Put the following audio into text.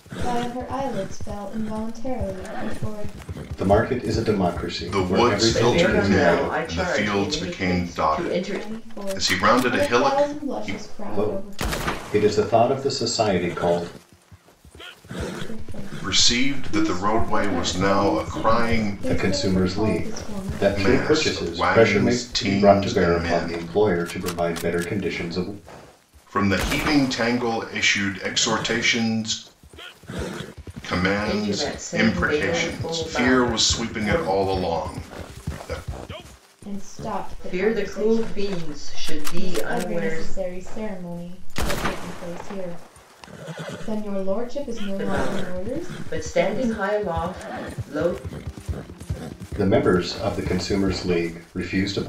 While her eyelids fell involuntarily before... The market is a democracy. The woods filtered anew, and the fields became dotted. As he rounded a hillock, it is the thought of the society called... perceived that the roadway was now a crying... The Consumers League. That through purchases, pressure may be brought to bear upon the employer to provide better conditions of... From the heaving tangle issued exhortations, commands, imprecations. Fear was sweeping it all along. And stopped. Fear the cruel fiends should be unawares. Necessary ceremony has taken place here. Then your lordship is no longer in orders? But standing high aloft, low... The members of the Consumers League refused to